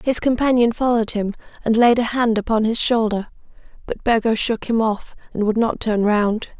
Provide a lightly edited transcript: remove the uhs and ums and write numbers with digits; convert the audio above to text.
His companion followed him and laid a hand upon his shoulder, but Bergo shook him off and would not turn round.